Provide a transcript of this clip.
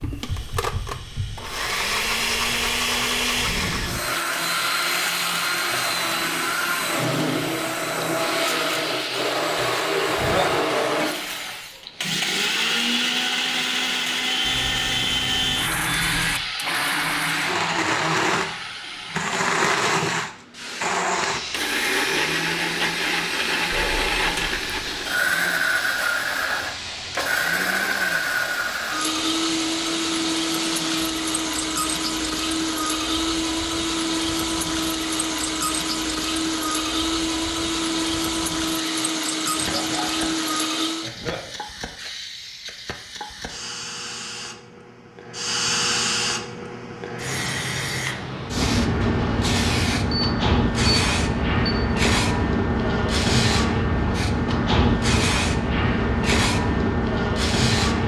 (no speech)